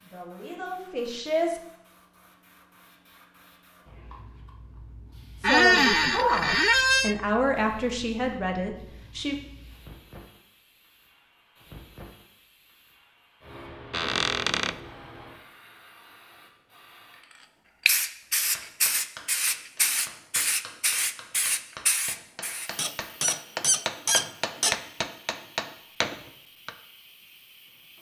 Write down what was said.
The little fishes An hour after she had read it, she